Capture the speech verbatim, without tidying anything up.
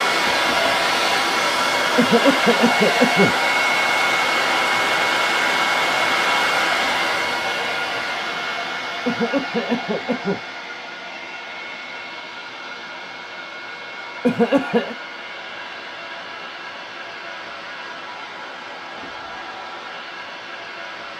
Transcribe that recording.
(no speech)